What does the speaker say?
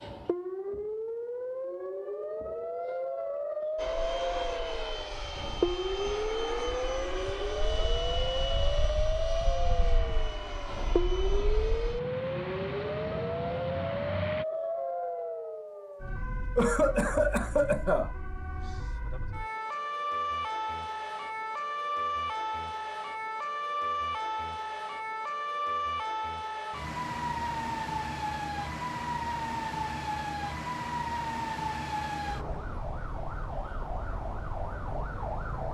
(no speech)